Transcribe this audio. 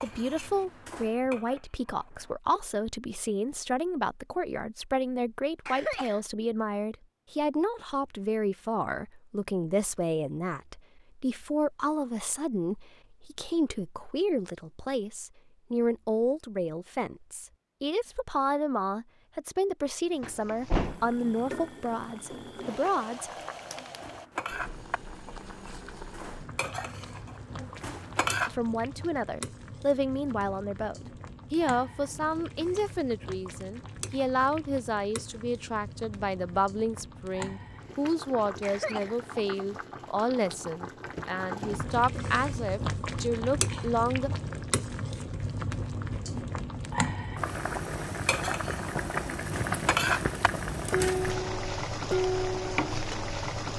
The beautiful, rare white peacocks were also to be seen strutting about the courtyard, spreading their great white tails to be admired. He had not hopped very far, looking this way and that, before all of a sudden he came to a queer little place near an old rail fence. Edith's papa and mamma had spent the preceding summer on the Norfolk Broads. The Broads from one to another, living meanwhile on their boat. Here, for some indefinite reason, he allowed his eyes to be attracted by the bubbling spring, whose waters never failed or lessened, and he stopped as if to look along the